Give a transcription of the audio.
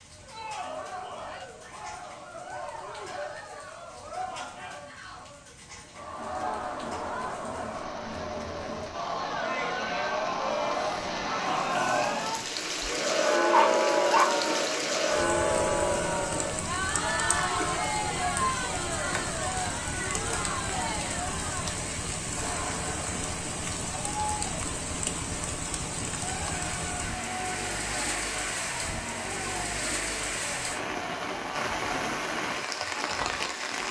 (no speech)